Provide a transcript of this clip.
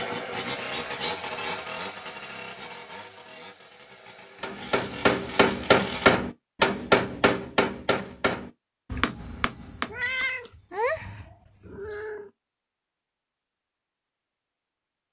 (no speech)